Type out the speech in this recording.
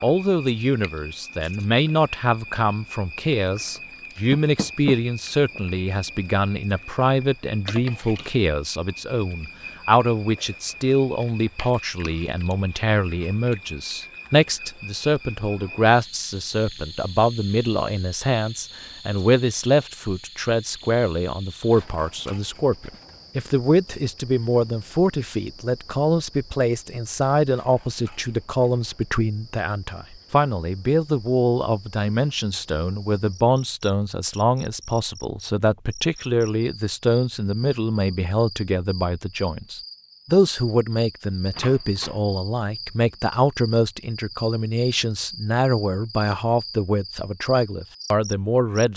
Although the universe, then, may not have come from chaos, human experience certainly has begun in a private and dreamful chaos of its own, out of which it still only partially and momentarily emerges. Next, the serpent holder grasps the serpent above the middle in his hands, and with his left foot treads squarely on the foreparts of the scorpion. If the width is to be more than 40 feet, let columns be placed inside and opposite to the columns between the antae. Finally, build the wall of dimension stone with the bond stones as long as possible, so that particularly the stones in the middle may be held together by the joints. Those who would make the metopes all alike make the outermost intercolumniations narrower by half the width of a triglyph, while the more red